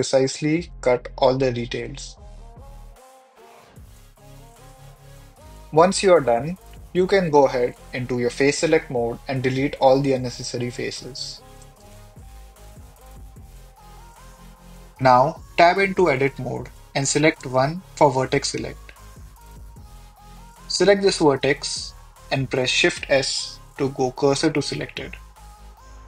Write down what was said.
precisely cut all the details. Once you are done, you can go ahead into your face select mode and delete all the unnecessary faces. Now tab into edit mode and select one for vertex select. Select this vertex and press Shift S to go cursor to selected.